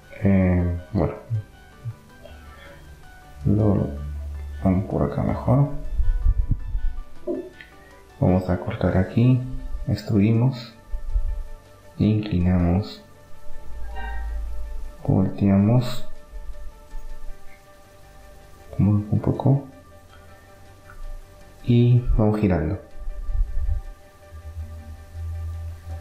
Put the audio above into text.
Bueno, lo vamos por acá mejor. Vamos a cortar aquí, extruimos, inclinamos, volteamos un poco y vamos girando.